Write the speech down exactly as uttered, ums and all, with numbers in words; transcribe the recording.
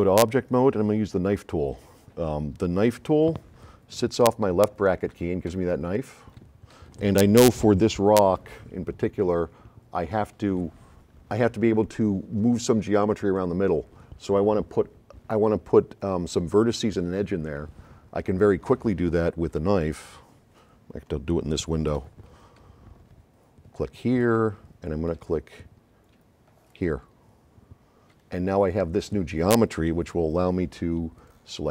Go to object mode, and I'm going to use the knife tool. Um, the knife tool sits off my left bracket key and gives me that knife. And I know for this rock in particular, I have to, I have to be able to move some geometry around the middle. So I want to put, I want to put um, some vertices and an edge in there. I can very quickly do that with the knife. I have to do it in this window. Click here, and I'm going to click here. And now I have this new geometry, which will allow me to select